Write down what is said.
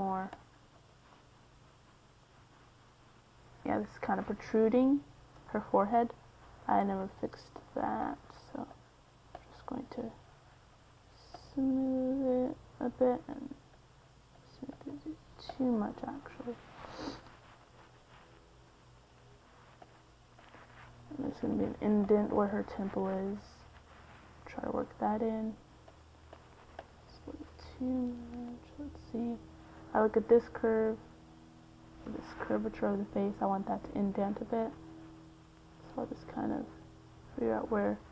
more. Yeah, this is kind of protruding, her forehead. I never fixed that, so I'm just going to smooth it a bit, and smooth it too much actually. And there's going to be an indent where her temple is. Try to work that in. It's a little too much. Let's see. I look at this curve, this curvature of the face. I want that to indent a bit. So I'll just kind of figure out where